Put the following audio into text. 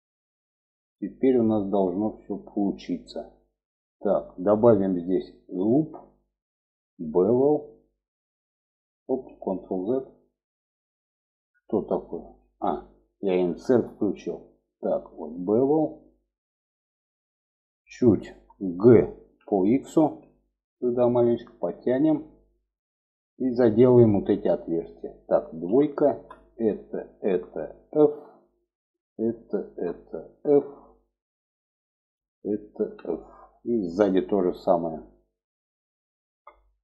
Теперь у нас должно все получиться. Так, добавим здесь loop, bevel, Ctrl-Z. Что такое? Я insert включил. Так, вот bevel. Чуть G по X сюда маленько потянем. И заделаем вот эти отверстия. Так, двойка. Это F. Это F. Это F. И сзади то же самое.